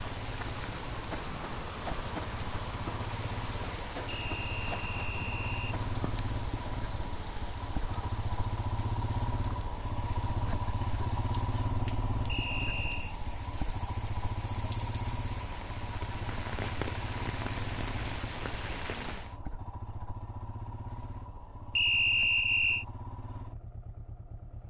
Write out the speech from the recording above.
(no speech)